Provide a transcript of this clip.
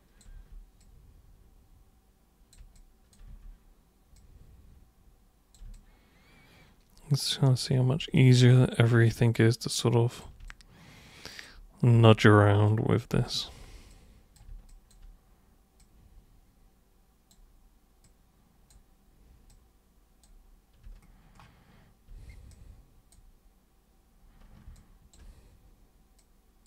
Let's kind of see how much easier everything is to sort of nudge around with this.